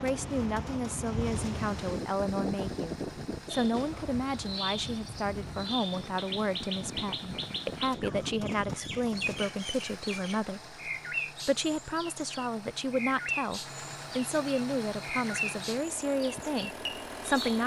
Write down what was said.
Grace knew nothing of Sylvia's encounter with Eleanor Mayhew, so no one could imagine why she had started for home without a word to Miss Patton, happy that she had not explained the broken pitcher to her mother. But she had promised Estralla that she would not tell, and Sylvia knew that a promise was a very serious thing, something not